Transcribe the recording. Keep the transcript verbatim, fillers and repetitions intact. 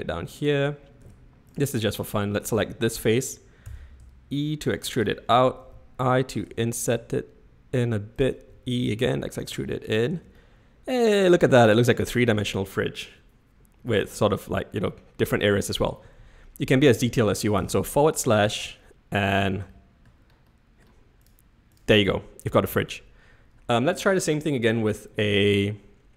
down here. This is just for fun. Let's select this face. E to extrude it out. I to inset it in a bit. E again, let's extrude it in. Hey, look at that. It looks like a three-dimensional fridge with sort of like, you know, different areas as well. You can be as detailed as you want. So forward slash, and there you go. You've got a fridge. Um, let's try the same thing again with a